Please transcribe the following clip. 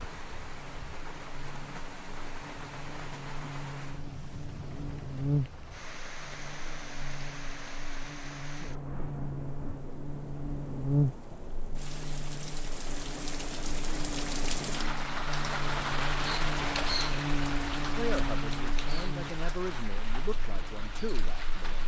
Clear, Hubbardston. And like an Aboriginal, and you look like one too, laughed Malone.